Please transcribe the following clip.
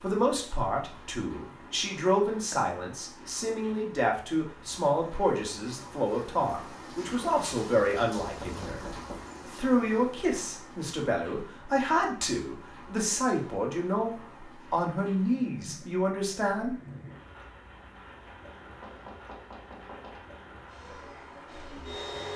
For the most part, too, she drove in silence, seemingly deaf to Small Porges' flow of talk, which was also very unlike in her. "Through your kiss, Mr. Bellew. I had to. The sideboard, you know. On her knees, you understand?"